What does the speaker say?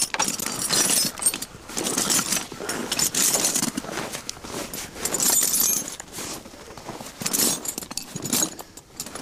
(no speech)